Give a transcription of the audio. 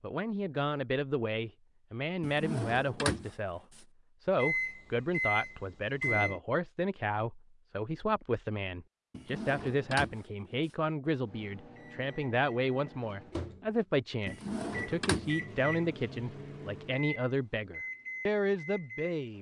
But when he had gone a bit of the way, a man met him who had a horse to sell. So Gudbrand thought 'twas better to have a horse than a cow, so he swapped with the man. Just after this happened came Hakon Grizzlebeard, tramping that way once more, as if by chance, and took his seat down in the kitchen like any other beggar. "Where is the babe?"